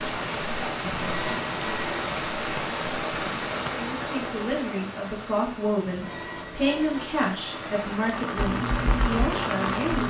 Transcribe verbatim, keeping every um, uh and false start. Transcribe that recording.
Please take delivery of the cloth woven, paying them cash at the market rate. Yes, sure.